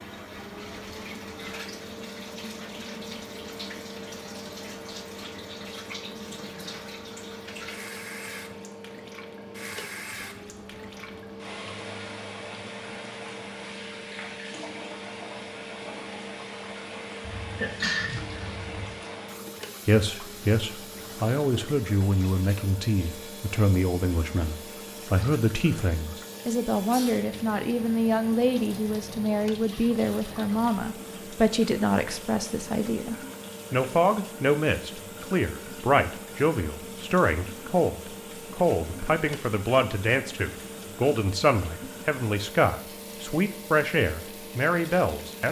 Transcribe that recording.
Yes, I always heard you when you were making tea, returned the old Englishman. I heard the tea things. Isabel wondered if not even the young lady who was to marry would be there with her mamma, but she did not express this idea. No fog, no mist, clear, bright, jovial, stirring, cold, piping for the blood to dance to, golden sunlight, heavenly sky, sweet fresh air, merry bells,